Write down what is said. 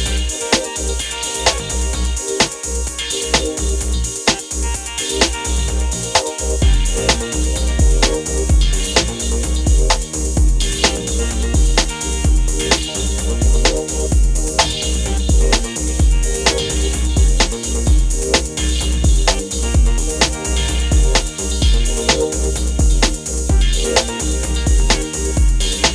(no speech)